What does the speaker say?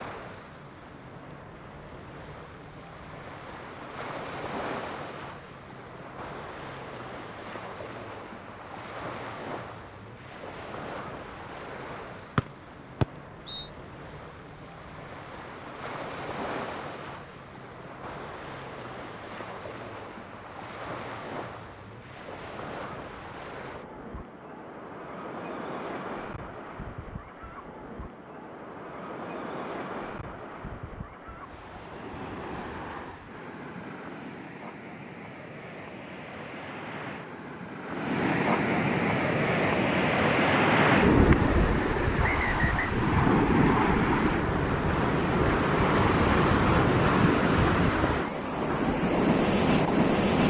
(no speech)